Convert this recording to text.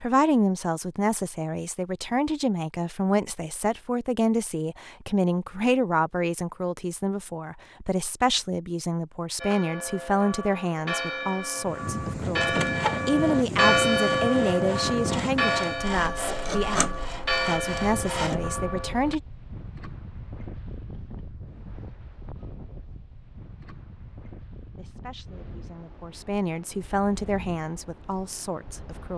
Providing themselves with necessaries, they returned to Jamaica, from whence they set forth again to sea, committing greater robberies and cruelties than before, but especially abusing the poor Spaniards who fell into their hands with all sorts of cruelty. Even in the absence of any native, she used her handkerchief to mask the act. As with necessaries, they returned to especially abusing the poor Spaniards who fell into their hands with all sorts of cruelty.